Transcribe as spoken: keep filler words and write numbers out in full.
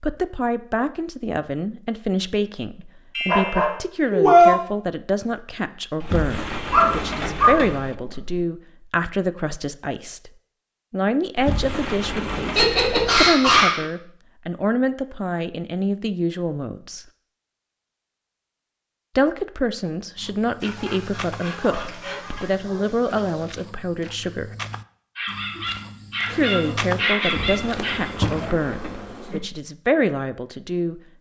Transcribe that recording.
Put the pie back into the oven and finish baking, and be particularly careful that it does not catch or burn, which it is very liable to do after the crust is iced. Line the edge of the dish with paste, put on the cover, and ornament the pie in any of the usual modes. Delicate persons should not eat the apricot uncooked, without a liberal allowance of powdered sugar. Particularly careful that it does not catch or burn, which it is very liable to do